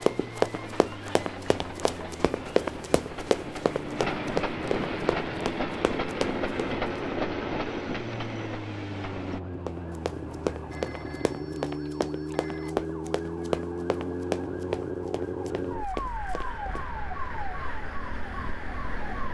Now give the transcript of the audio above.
(no speech)